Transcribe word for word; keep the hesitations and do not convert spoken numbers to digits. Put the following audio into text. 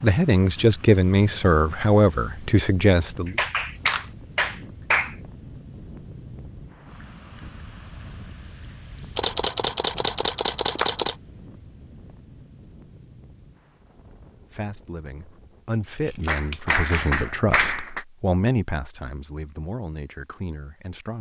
The headings just given may serve, however, to suggest the fast-living, unfit men for positions of trust, while many pastimes leave the moral nature cleaner and stronger.